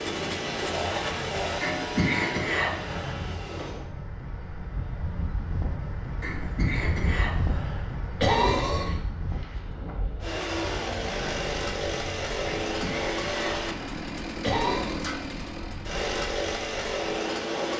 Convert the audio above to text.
(no speech)